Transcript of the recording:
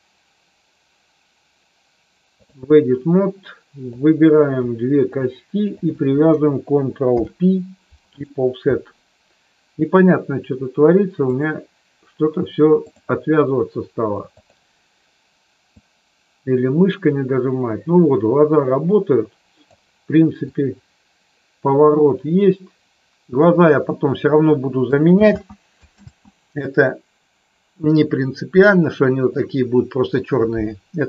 В Edit Mode выбираем две кости и привязываем Ctrl-P и Offset. Непонятно, что-то творится, у меня что-то все отвязываться стало. Или мышка не дожимает. Ну вот, глаза работают. В принципе, поворот есть. Глаза я потом все равно буду заменять. Это не принципиально, что они вот такие будут просто черные.